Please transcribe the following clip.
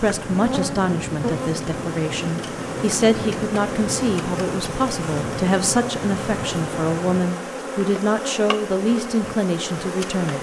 expressed much astonishment at this declaration. He said he could not conceive how it was possible to have such an affection for a woman who did not show the least inclination to return it.